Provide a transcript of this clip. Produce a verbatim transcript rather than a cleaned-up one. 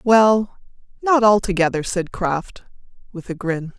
"Well, not altogether," said Kraft, with a grin.